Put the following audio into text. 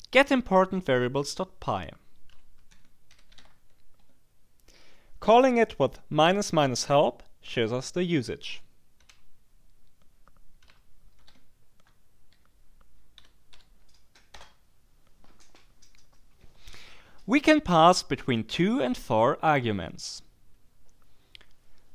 getImportantVariables.py. Calling it with --help shows us the usage. We can pass between 2 and 4 arguments.